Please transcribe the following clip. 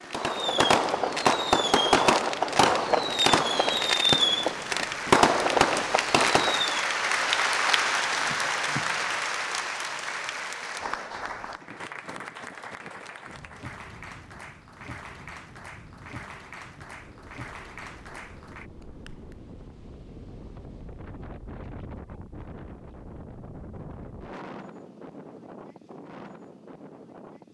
(no speech)